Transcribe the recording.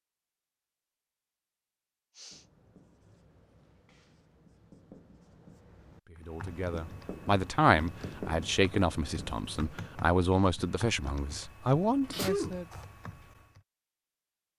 Altogether. By the time I had shaken off Mrs. Thompson, I was almost at the fishmongers. I want, I said.